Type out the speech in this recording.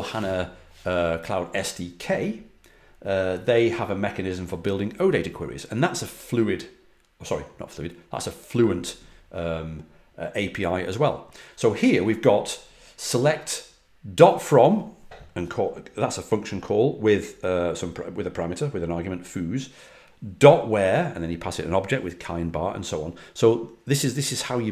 HANA Cloud SDK, they have a mechanism for building OData queries, and that's a fluent API as well. So here we've got select.from, and that's a function call with a parameter, with an argument foo, .where, and then you pass it an object with kind bar and so on. So this is how you